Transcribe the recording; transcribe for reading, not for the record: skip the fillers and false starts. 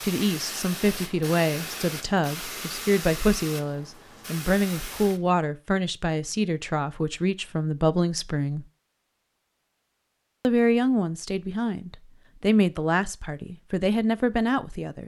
To the east, some 50 feet away, stood a tub, obscured by pussy willows, and brimming with cool water furnished by a cedar trough which reached from the bubbling spring. The very young ones stayed behind. They made the last party, for they had never been out with the others.